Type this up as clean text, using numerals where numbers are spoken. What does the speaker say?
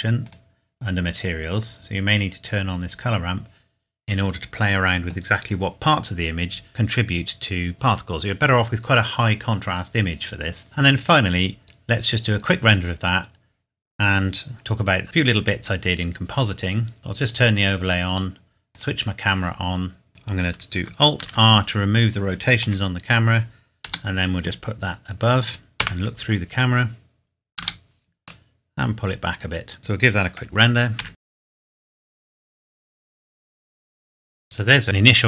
under materials, so you may need to turn on this color ramp in order to play around with exactly what parts of the image contribute to particles. You're better off with quite a high contrast image for this. And then finally, let's just do a quick render of that and talk about a few little bits I did in compositing. I'll just turn the overlay on, switch my camera on. I'm going to do Alt-R to remove the rotations on the camera, and then we'll just put that above and look through the camera and pull it back a bit. So we'll give that a quick render. So there's an initial